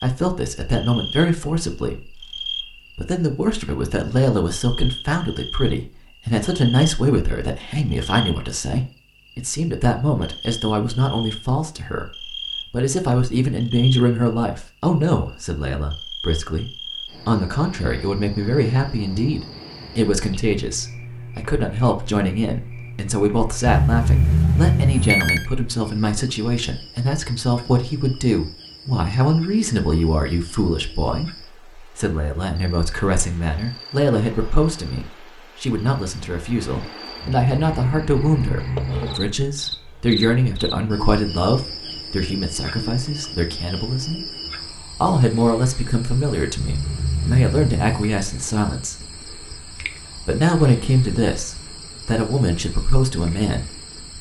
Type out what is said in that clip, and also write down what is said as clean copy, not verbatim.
I felt this at that moment very forcibly. But then the worst of it was that Layla was so confoundedly pretty, and had such a nice way with her that hang me if I knew what to say. It seemed at that moment as though I was not only false to her, but as if I was even endangering her life. "Oh no," said Layla, briskly. "On the contrary, it would make me very happy indeed." It was contagious. I could not help joining in, and so we both sat laughing. Let any gentleman put himself in my situation and ask himself what he would do. "Why, how unreasonable you are, you foolish boy," said Layla in her most caressing manner. Layla had proposed to me. She would not listen to refusal, and I had not the heart to wound her. Riches, their yearning after unrequited love, their human sacrifices, their cannibalism, all had more or less become familiar to me, and I had learned to acquiesce in silence. But now when it came to this, that a woman should propose to a man,